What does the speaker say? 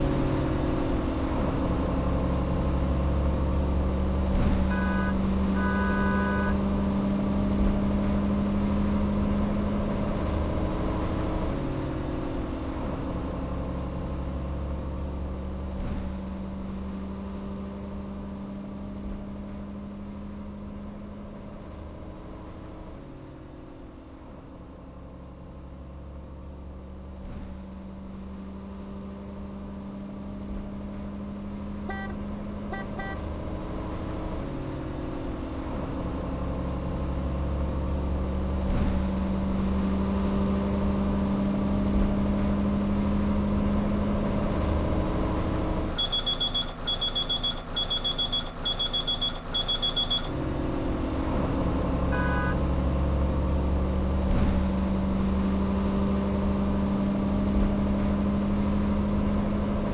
(no speech)